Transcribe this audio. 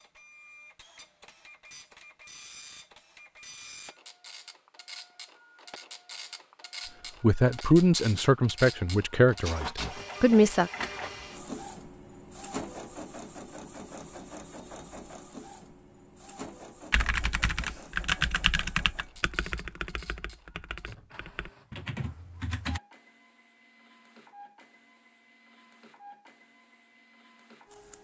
with that prudence and circumspection which characterized him. Good Missa.